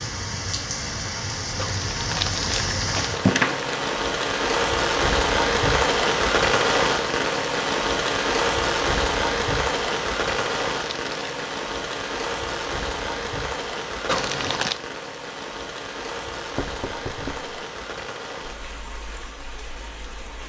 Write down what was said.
(no speech)